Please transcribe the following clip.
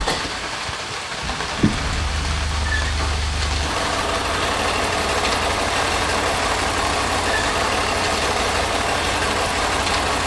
(no speech)